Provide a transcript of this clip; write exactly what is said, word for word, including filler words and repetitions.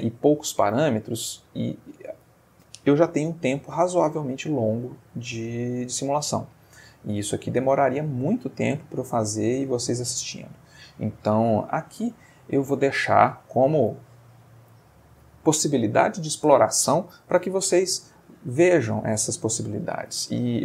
e poucos parâmetros, e eu já tenho um tempo razoavelmente longo de, de simulação. E isso aqui demoraria muito tempo para eu fazer e vocês assistindo. Então, aqui eu vou deixar como possibilidade de exploração para que vocês vejam essas possibilidades. E